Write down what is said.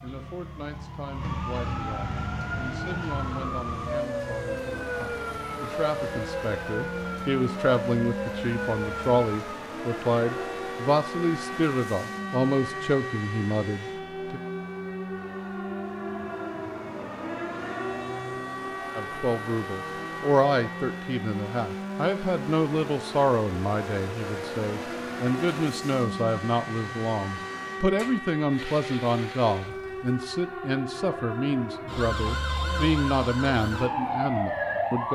In a fortnight's time he wiped it out, and Simeon went on the handcar into the town. The traffic inspector, he was traveling with the chief on the trolley, replied, "Vasily Spiridov." Almost choking, he muttered, "Of 12 rubles, or I 13.5. I have had no little sorrow in my day," he would say, "and goodness knows I have not lived long. Put everything unpleasant on God, and sit and suffer means, brother, being not a man but an animal."